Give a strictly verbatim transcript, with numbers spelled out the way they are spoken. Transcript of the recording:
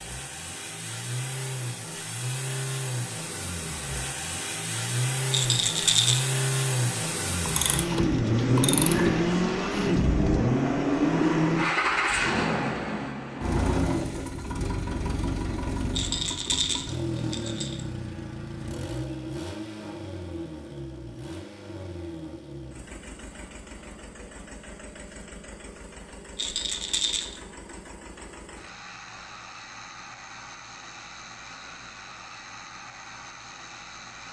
(no speech)